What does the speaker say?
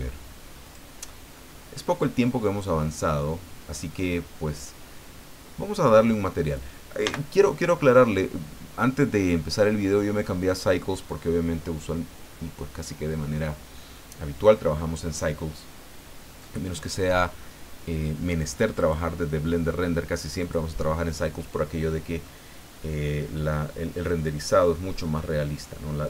Es poco el tiempo que hemos avanzado, así que pues vamos a darle un material. Quiero aclararle, antes de empezar el video yo me cambié a Cycles porque obviamente usual y pues casi que de manera habitual trabajamos en Cycles, a menos que sea menester trabajar desde Blender Render. Casi siempre vamos a trabajar en Cycles por aquello de que el renderizado es mucho más realista, ¿no?